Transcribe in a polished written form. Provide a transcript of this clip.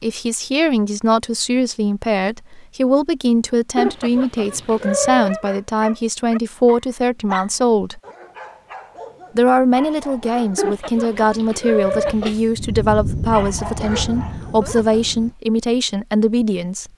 If his hearing is not too seriously impaired, he will begin to attempt to imitate spoken sounds by the time he is 24 to 30 months old. There are many little games with kindergarten material that can be used to develop the powers of attention, observation, imitation and obedience.